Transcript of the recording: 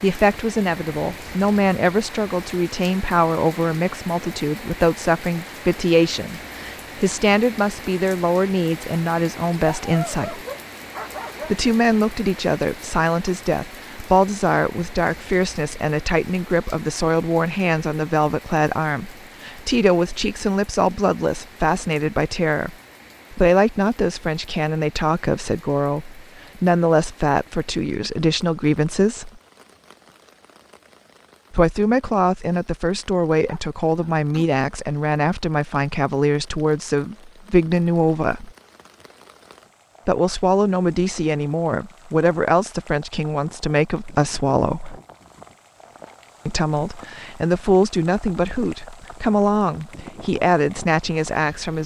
The effect was inevitable. No man ever struggled to retain power over a mixed multitude without suffering vitiation. His standard must be their lower needs and not his own best insight. The two men looked at each other, silent as death. Balthazar with dark fierceness and a tightening grip of the soiled worn hands on the velvet-clad arm. Tito with cheeks and lips all bloodless, fascinated by terror. "But I like not those French cannon they talk of," said Goro, none the less fat for 2 years' additional grievances. So I threw my cloth in at the first doorway and took hold of my meat-axe and ran after my fine cavaliers towards the Vigna Nuova. But we'll swallow no Medici any more, whatever else the French king wants to make of us swallow. Tumult, and the fools do nothing but hoot. Come along," he added, snatching his axe from his